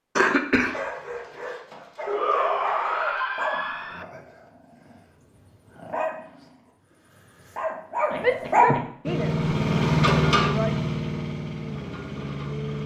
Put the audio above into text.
(no speech)